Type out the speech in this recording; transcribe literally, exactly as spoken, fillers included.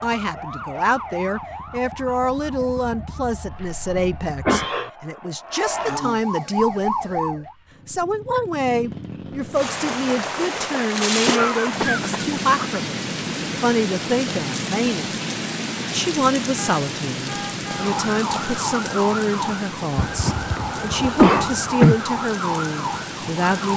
I happened to go out there after our little unpleasantness at Apex, and it was just the time the deal went through. So in one way, your folks did me a good turn when they made Apex too hot for me. Funny to think of, ain't it? She wanted was solitude, and the time to put some order into her thoughts, and she hoped to steal into her room without me